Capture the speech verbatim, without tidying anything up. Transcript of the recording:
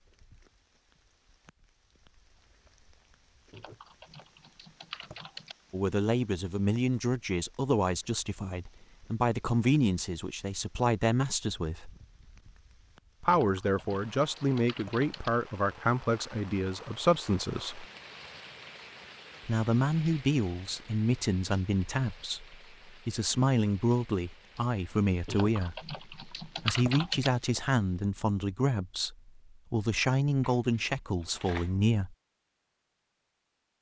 Were the labours of a million drudges otherwise justified than by the conveniences which they supplied their masters with? Powers, therefore, justly make a great part of our complex ideas of substances. Now the man who deals in mittens and in tabs is a smiling broadly, eye from ear to ear, as he reaches out his hand and fondly grabs all the shining golden shekels falling near.